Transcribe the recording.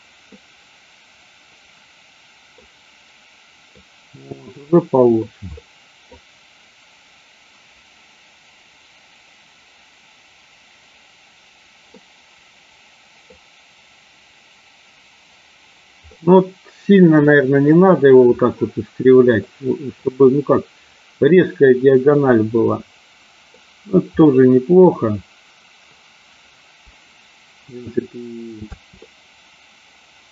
Вот, уже получше. Ну, вот сильно, наверное, не надо его вот так вот искривлять, чтобы, ну как, резкая диагональ была. Это тоже неплохо. В принципе,